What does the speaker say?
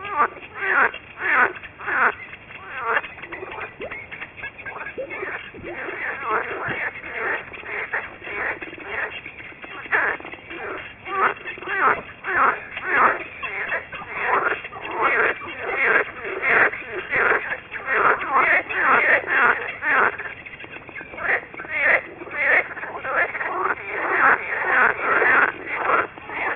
(no speech)